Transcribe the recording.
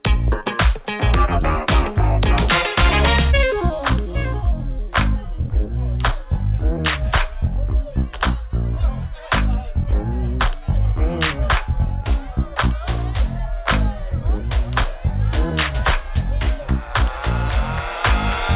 (no speech)